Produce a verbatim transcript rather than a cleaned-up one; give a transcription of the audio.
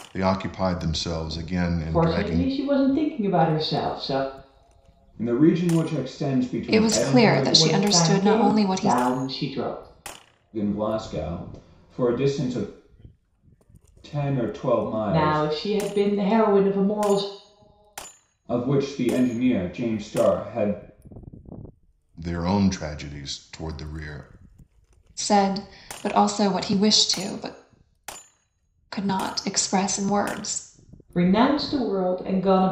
They occupied themselves again in Fortunately, dragging... she wasn't thinking about herself, so... In the region which extends between... It was clear that she understood not only what he... Down she drove. In Glasgow, for a distance of ten or twelve miles... Now, if she had been the heroine of a moral... of which the engineer, James Starr, had... their own tragedies toward the rear. Said, but also what he wished to, but could not express in words. Renounced the world and gone